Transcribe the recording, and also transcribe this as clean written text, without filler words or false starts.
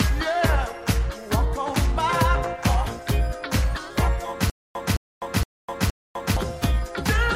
(no speech)